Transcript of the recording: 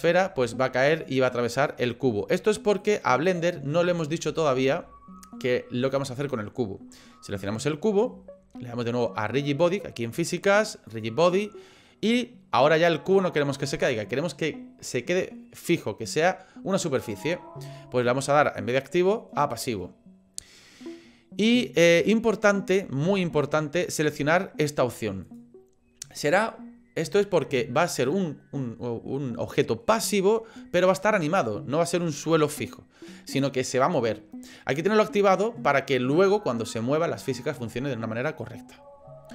esfera pues va a caer y va a atravesar el cubo. Esto es porque a Blender no le hemos dicho todavía que lo que vamos a hacer con el cubo. Seleccionamos el cubo, le damos de nuevo a Rigid Body, aquí en físicas, Rigid Body, y ahora ya el cubo no queremos que se caiga, queremos que se quede fijo, que sea una superficie. Pues le vamos a dar, en vez de activo, a pasivo. Y importante, muy importante, seleccionar esta opción. Esto es porque va a ser un objeto pasivo, pero va a estar animado, no va a ser un suelo fijo, sino que se va a mover. Hay que tenerlo activado para que luego, cuando se mueva, las físicas funcionen de una manera correcta.